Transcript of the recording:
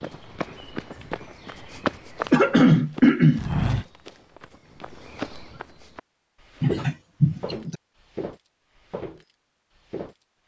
(no speech)